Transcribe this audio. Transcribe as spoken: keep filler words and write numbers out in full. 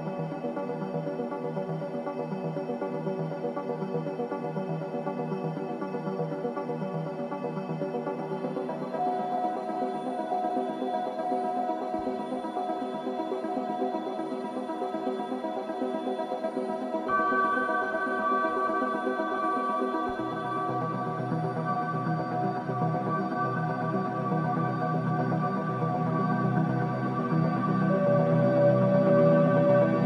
(no speech)